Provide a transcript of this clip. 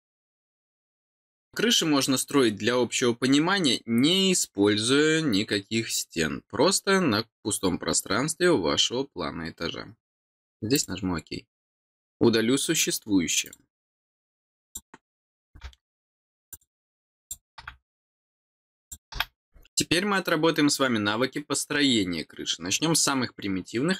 Крыши можно строить для общего понимания, не используя никаких стен. Просто на пустом пространстве вашего плана этажа. Здесь нажму ОК. Удалю существующее. Теперь мы отработаем с вами навыки построения крыши. Начнем с самых примитивных.